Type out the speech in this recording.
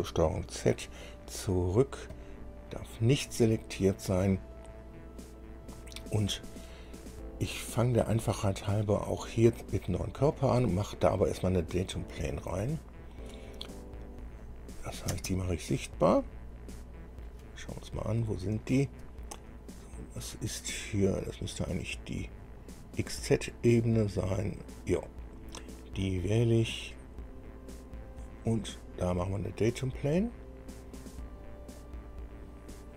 STRG Z zurück, darf nicht selektiert sein und ich fange der Einfachheit halber auch hier mit neuen Körper an und mache da aber erstmal eine Datum Plane rein. Das heißt, die mache ich sichtbar. Schauen wir uns mal an, wo sind die? Das ist hier, das müsste eigentlich die XZ-Ebene sein. Ja, die wähle ich und da machen wir eine Datum Plane.